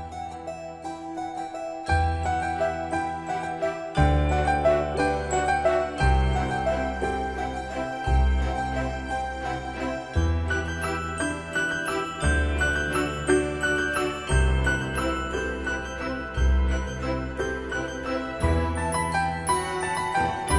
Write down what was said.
(no speech)